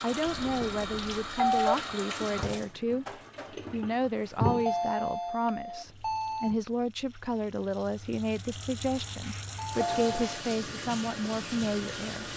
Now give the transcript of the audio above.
I don't know whether you would come to Lockleigh for a day or two. You know there's always that old promise," and his lordship coloured a little as he made this suggestion, which gave his face a somewhat more familiar air.